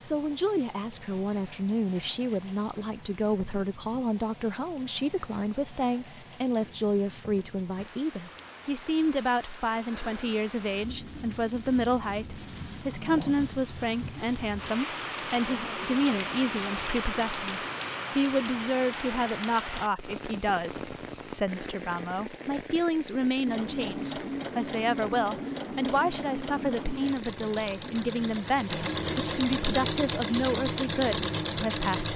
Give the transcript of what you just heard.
So when Julia asked her one afternoon if she would not like to go with her to call on Dr. Holmes, she declined with thanks and left Julia free to invite either. He seemed about 25 years of age, and was of the middle height. His countenance was frank and handsome, and his demeanor easy and prepossessing. "He would deserve to have it knocked off if he does," said Mr. Brownlow. "My feelings remain unchanged, as they ever will, and why should I suffer the pain of a delay in giving them vent, which can be productive of no earthly good, who has passed